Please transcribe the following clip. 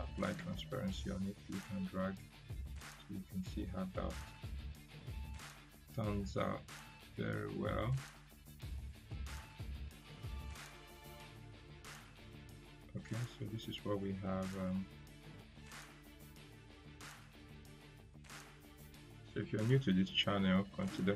apply transparency on it, click and drag so you can see how that turns out very well. Okay, so this is what we have. So if you're new to this channel, consider